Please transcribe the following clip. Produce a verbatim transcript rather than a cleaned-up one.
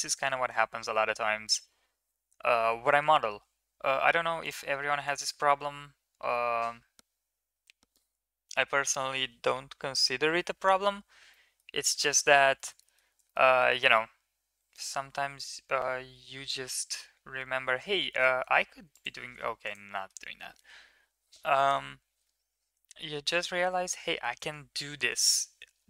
is kind of what happens a lot of times. Uh, what I model. Uh, I don't know if everyone has this problem. Uh, I personally don't consider it a problem. It's just that, uh, you know, sometimes uh, you just remember, hey, uh, I could be doing, okay, not doing that. Um, you just realize, hey, I can do this.